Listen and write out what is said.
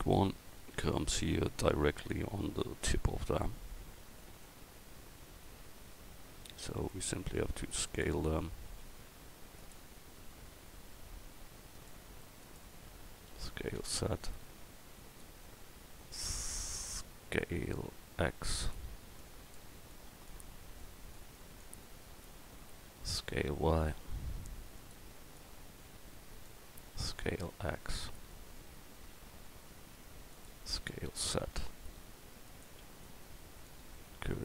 one comes here directly on the tip of them. So we simply have to scale them. Scale set. Scale X. Scale Y. Scale X. Scale set. Good.